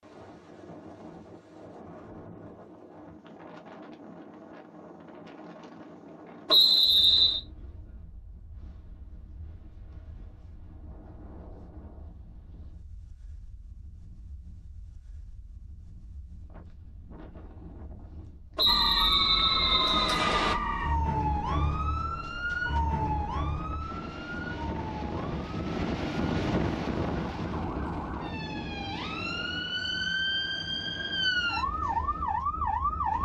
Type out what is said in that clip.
(no speech)